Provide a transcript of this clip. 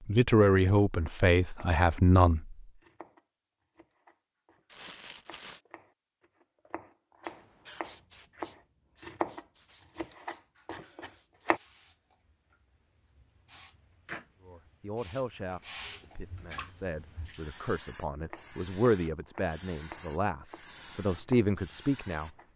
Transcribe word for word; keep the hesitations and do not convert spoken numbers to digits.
Literary hope and faith I have none. The old hell shaft, the pit man said, with a curse upon it, was worthy of its bad name to the last. For though Stephen could speak now,